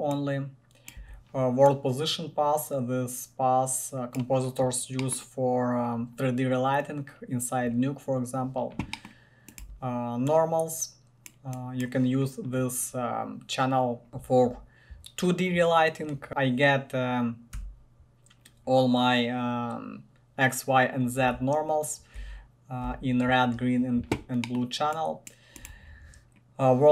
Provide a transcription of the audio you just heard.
only. World Position Pass. This pass compositors use for 3D relighting inside Nuke, for example. Normals. You can use this channel for 2D relighting. I get all my X, Y, and Z normals in red, green, and blue channel. World